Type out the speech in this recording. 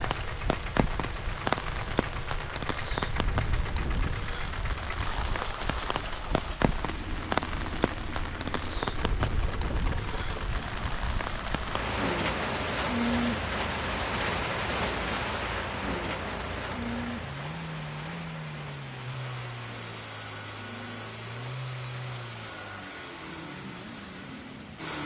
(no speech)